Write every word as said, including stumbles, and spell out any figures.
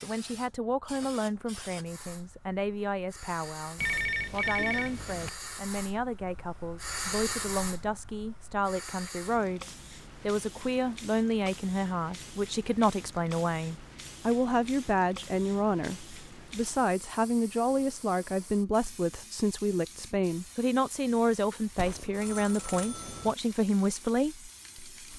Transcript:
when she had to walk home alone from prayer meetings and A V I S powwows, while Diana and Fred, and many other gay couples, loitered along the dusky, starlit country road, there was a queer, lonely ache in her heart, which she could not explain away. I will have your badge and your honour. Besides, having the jolliest lark I've been blessed with since we licked Spain. Could he not see Nora's elfin face peering around the point, watching for him wistfully?